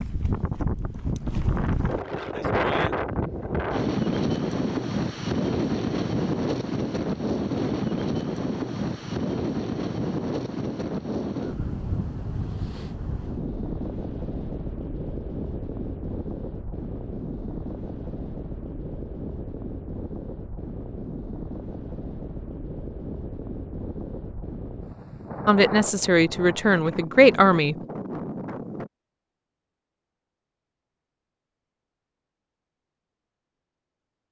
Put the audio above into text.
Nice point. Found it necessary to return with a great army.